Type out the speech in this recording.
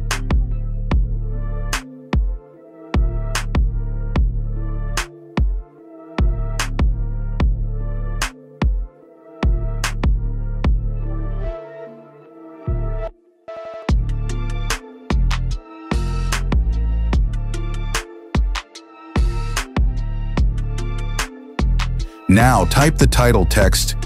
Now type the title text